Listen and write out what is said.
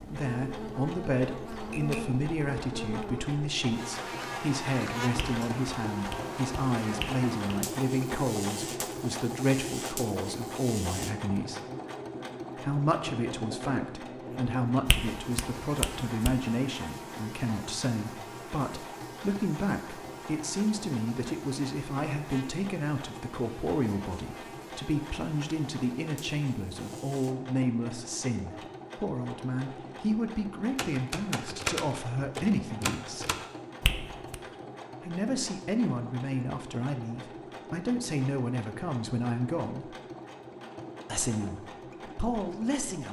There, on the bed, in the familiar attitude between the sheets, his head resting on his hand, his eyes blazing like living coals, was the dreadful cause of all my agonies. How much of it was fact, and how much of it was the product of imagination, I cannot say, but, looking back, it seems to me that it was as if I had been taken out of the corporeal body, to be plunged into the inner chambers of all nameless sin. Poor old man, he would be greatly embarrassed to offer her anything else. I never see anyone remain after I leave. I don't say no one ever comes when I am gone. Lessingham. Paul Lessingham.